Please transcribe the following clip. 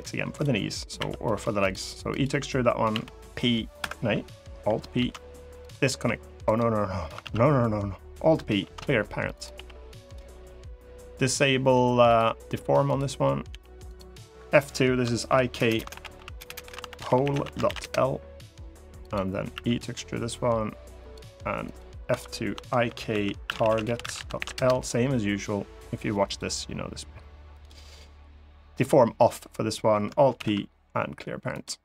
again for the knees, so, or for the legs. So E-texture, that one, P, no, Alt P, disconnect. Oh, no. Alt P, clear parent. Disable deform on this one. F2, this is IK pole.L. And then E-texture this one. And F2 IK target.L, same as usual. If you watch this, you know this. Deform off for this one, Alt P and clear parent.